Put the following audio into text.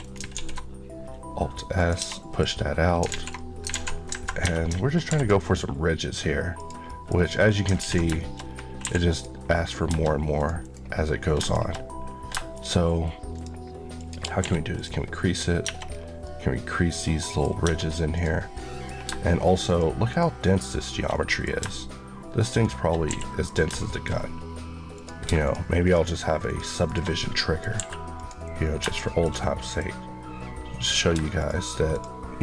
Alt-S, push that out. And we're just trying to go for some ridges here, which as you can see, it just asks for more and more as it goes on. So how can we do this? Can we crease it? Can we crease these little ridges in here? And also, look how dense this geometry is. This thing's probably as dense as the gun. You know, maybe I'll just have a subdivision trigger, you know, just for old time's sake. Just show you guys that